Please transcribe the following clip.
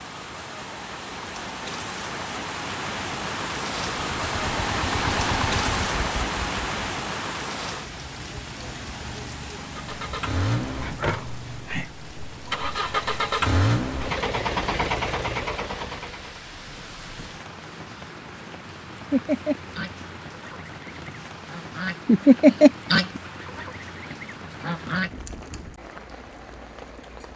(no speech)